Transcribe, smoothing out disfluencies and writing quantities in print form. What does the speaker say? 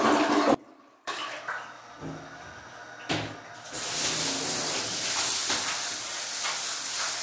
(no speech)